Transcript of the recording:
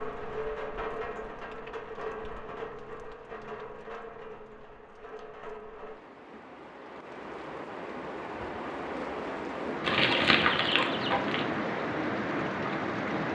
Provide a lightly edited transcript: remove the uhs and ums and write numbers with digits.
(no speech)